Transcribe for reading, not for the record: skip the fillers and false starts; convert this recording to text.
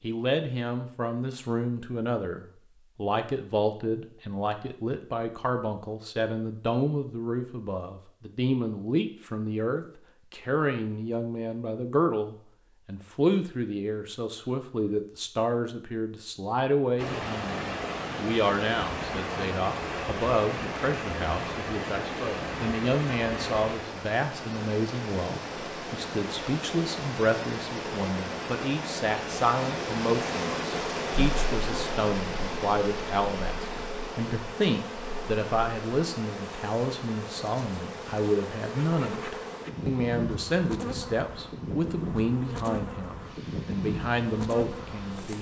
He led him from this room to another, like it vaulted, and like it lit by a carbuncle set in the dome of the roof above. The demon leaped from the earth, carrying the young man by the girdle, and flew through the air so swiftly that the stars appeared to slide away behind him. "We are now," said Zadok, "above the treasure house of which I spoke." When the young man saw this vast and amazing wealth, he stood speechless and breathless with wonder, but each sat silent and motionless. Each was a stone complied with alabaster. And to think that if I had listened to the talisman of Solomon, I would have had none of it. The young man descended the steps with the queen behind him, and behind them both came the demon.